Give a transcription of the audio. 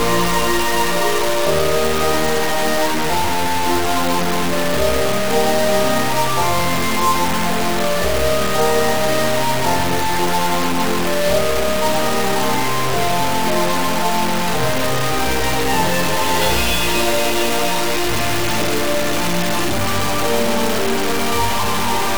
(no speech)